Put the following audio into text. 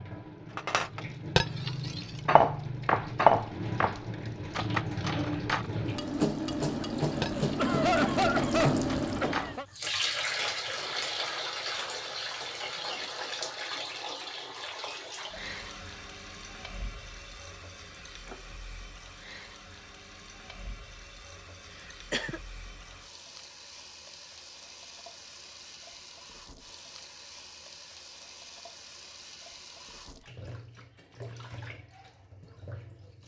(no speech)